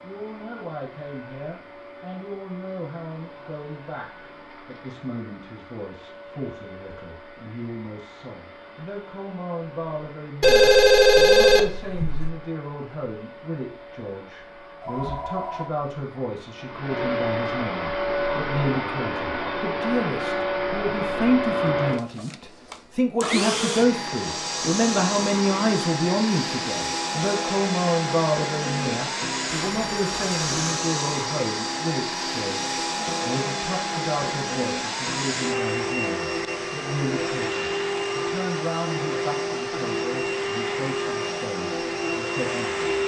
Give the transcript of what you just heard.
You all know why I came here, and you all know how I'm going back. At this moment his voice faltered a little, and he almost sobbed. And though Colmar and Val are very near, it won't be the same as in the dear old home, will it, George? There was a touch about her voice as she called him by his name, that nearly killed him. But dearest, you will be faint if you do not eat. Think what you have to go through. Remember how many eyes will be on you today. And though Colmar and Val are very near, it will not be the same as in the dear old home, will it, George? There was a touch about her voice as she called him by his name, that nearly killed him. He turned round and his back to the table, and his face to the stone, and said nothing.